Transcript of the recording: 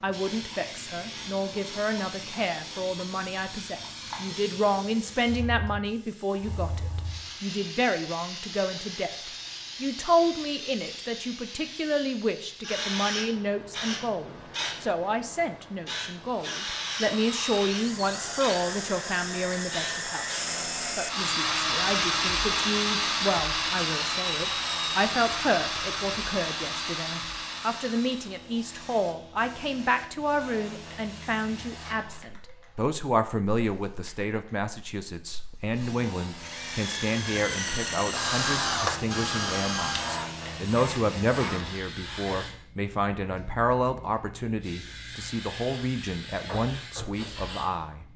I wouldn't vex her, nor give her another care for all the money I possess. You did wrong in spending that money before you got it. You did very wrong to go into debt. You told me in it that you particularly wished to get the money in notes and gold. So I sent notes and gold. Let me assure you once for all that your family are in the best of health. But, Miss Leslie, I do think that you, well, I will say it, I felt hurt at what occurred yesterday. After the meeting at East Hall, I came back to our room and found you absent. Those who are familiar with the state of Massachusetts and New England can stand here and pick out hundreds of distinguishing landmarks. And those who have never been here before may find an unparalleled opportunity to see the whole region at one sweep of the eye.